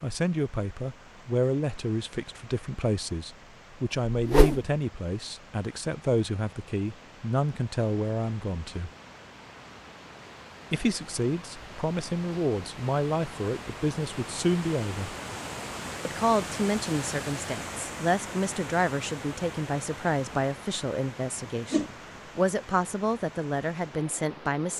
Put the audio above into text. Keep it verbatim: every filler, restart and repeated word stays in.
I send you a paper where a letter is fixed for different places, which I may leave at any place, and except those who have the key, none can tell where I am gone to. If he succeeds, promise him rewards, my life for it, the business would soon be over. It called to mention the circumstance, lest Mister Driver should be taken by surprise by official investigation. Was it possible that the letter had been sent by mistake?